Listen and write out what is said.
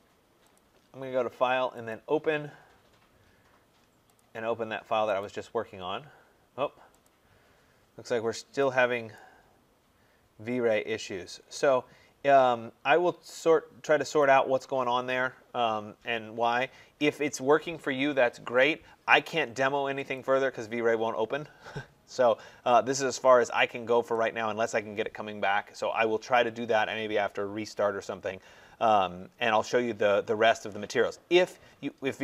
I'm going to go to File and then Open, and open that file that I was just working on. Oh, looks like we're still having V-Ray issues. So I will try to sort out what's going on there and why. If it's working for you, that's great. I can't demo anything further because V-Ray won't open. So this is as far as I can go for right now unless I can get it coming back. So I will try to do that maybe after a restart or something. And I'll show you the rest of the materials. If